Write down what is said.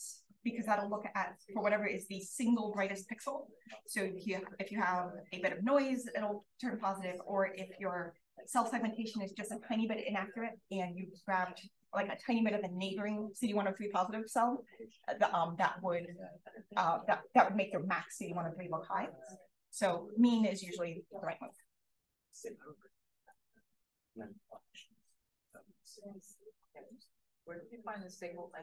because that'll look at for whatever is the single brightest pixel. So if you have a bit of noise, it'll turn positive, or if your cell segmentation is just a tiny bit inaccurate and you grabbed like a tiny bit of the neighboring CD103 positive cell, that would make your max CD103 look high. So mean is usually the right move. Where did you find the stable